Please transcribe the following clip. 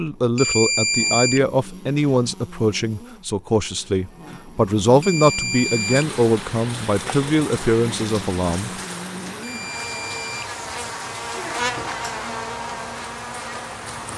a little at the idea of anyone's approaching so cautiously, but resolving not to be again overcome by trivial appearances of alarm,